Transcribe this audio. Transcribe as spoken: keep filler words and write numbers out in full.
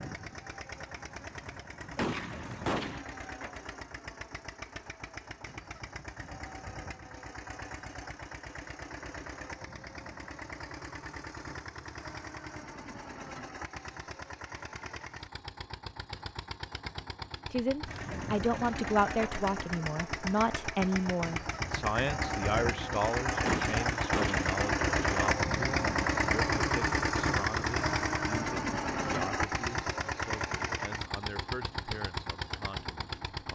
Susan, I don't want to go out there to walk anymore. Not anymore. Science, the Irish scholars who changed studying knowledge of geometry, arithmetic, astronomy, music, geography, and so forth, and on their first appearance on the continent,